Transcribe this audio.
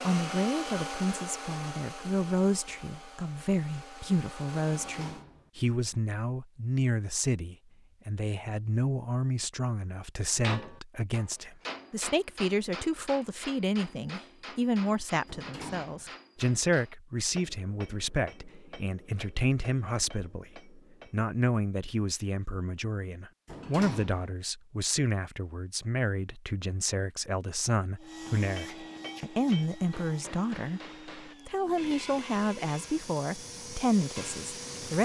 On the grave of the prince's father grew a rose tree, a very beautiful rose tree. He was now near the city, and they had no army strong enough to send against him. The snake feeders are too full to feed anything, even more sap to themselves. Genseric received him with respect and entertained him hospitably, not knowing that he was the Emperor Majorian. One of the daughters was soon afterwards married to Genseric's eldest son, Huneric. And the emperor's daughter, tell him he shall have, as before, 10 kisses.